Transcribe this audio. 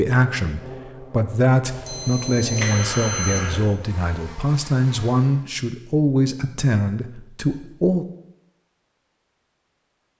action, but that, not letting oneself get absorbed in idle pastimes, one should always attend to all